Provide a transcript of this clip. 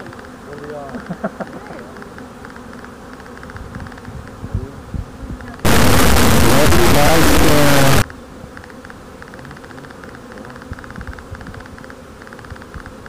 (no speech)